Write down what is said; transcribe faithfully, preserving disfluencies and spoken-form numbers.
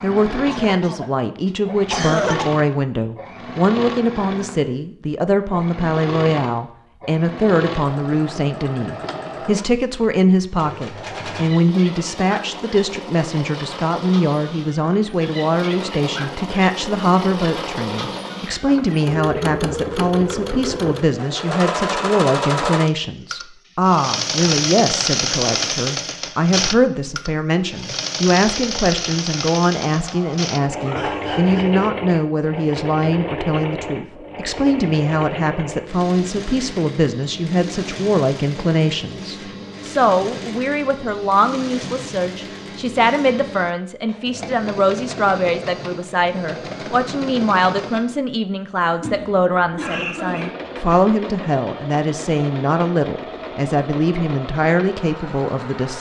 There were three candles of light, each of which burnt before a window, one looking upon the city, the other upon the Palais Royal, and a third upon the Rue Saint-Denis. His tickets were in his pocket, and when he dispatched the district messenger to Scotland Yard, he was on his way to Waterloo Station to catch the Havre boat train. Explain to me how it happens that following so peaceful a business you had such warlike inclinations. Ah, really, yes, said the coadjutor. I have heard this affair mentioned. You ask him questions and go on asking and asking, and you do not know whether he is lying or telling the truth. Explain to me how it happens that following so peaceful a business you had such warlike inclinations. So, weary with her long and useless search, she sat amid the ferns and feasted on the rosy strawberries that grew beside her, watching meanwhile the crimson evening clouds that glowed around the setting sun. Follow him to hell, and that is saying not a little, as I believe him entirely capable of the